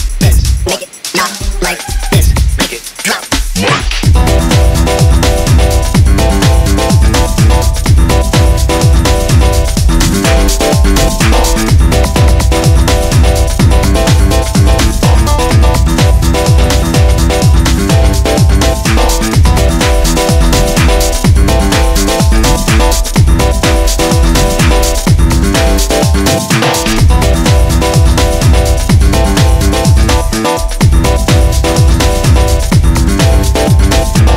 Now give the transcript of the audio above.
this, make it not like this, make it drop.